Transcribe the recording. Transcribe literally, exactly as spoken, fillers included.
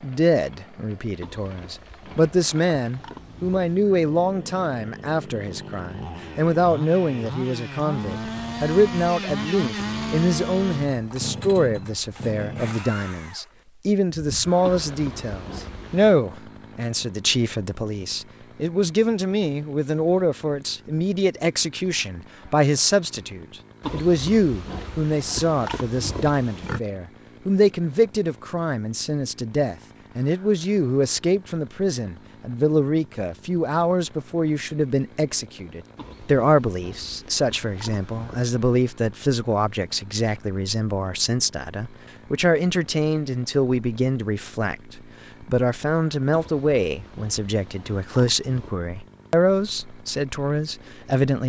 "Dead," repeated Torres. "But this man, whom I knew a long time after his crime, and without knowing that he was a convict, had written out at length in his own hand the story of this affair of the diamonds, even to the smallest details." "No," answered the chief of the police. "It was given to me, with an order for its immediate execution, by his substitute. It was you whom they sought for this diamond affair, whom they convicted of crime and sentenced to death, and it was you who escaped from the prison at Villarica a few hours before you should have been executed." There are beliefs, such for example as the belief that physical objects exactly resemble our sense data, which are entertained until we begin to reflect, but are found to melt away when subjected to a close inquiry. "Arrows?" said Torres, evidently